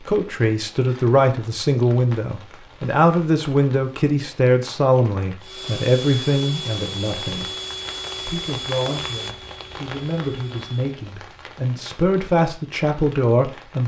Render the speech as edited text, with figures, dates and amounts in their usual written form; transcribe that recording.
coat-tray stood at the right of the single window, and out of this window Kitty stared solemnly at everything and at nothing. Peter drawn to him, he remembered he was naked, and spurred fast the chapel door and